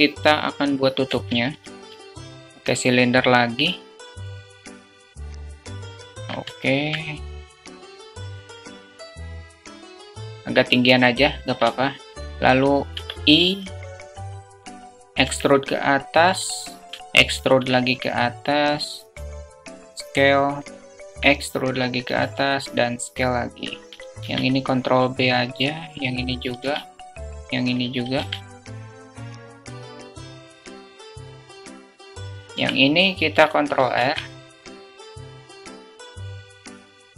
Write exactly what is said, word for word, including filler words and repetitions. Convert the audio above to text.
kita akan buat tutupnya pakai silinder lagi. Oke, agak tinggian aja, gak apa-apa. Lalu I, extrude ke atas, extrude lagi ke atas, scale, extrude lagi ke atas, dan scale lagi. Yang ini Ctrl B aja, yang ini juga, yang ini juga. Yang ini kita Ctrl R.